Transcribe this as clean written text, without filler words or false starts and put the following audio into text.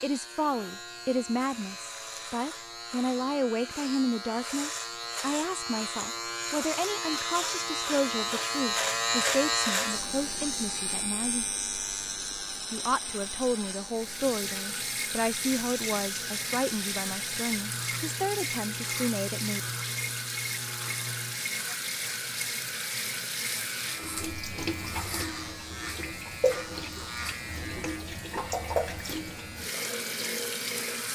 It is folly, it is madness. But, when I lie awake by him in the darkness, I ask myself whether any unconscious disclosure of the truth escapes me in the close intimacy that now unites. You ought to have told me the whole story, though, but I see how it was I frightened you by my sternness. His third attempt is to be made at Naples.